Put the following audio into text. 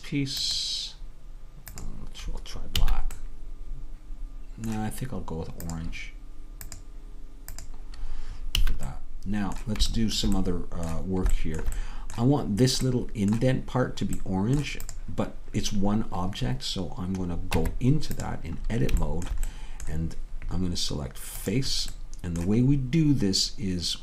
piece. I'll try black. Nah, I think I'll go with orange. Look at that. Now let's do some other work here. I want this little indent part to be orange, but it's one object, so I'm going to go into that in edit mode, and I'm going to select face. And the way we do this is